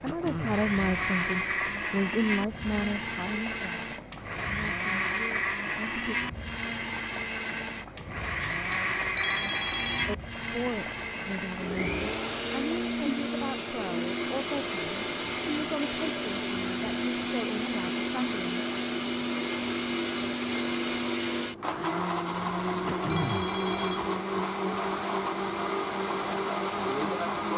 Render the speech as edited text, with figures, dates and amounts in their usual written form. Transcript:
Another part of my thinking was in like manner time is gone, and after years it's forced without a memory. I mean, when he was about 12 or 13, he was on a posting team that used to go in and out of Sunderland.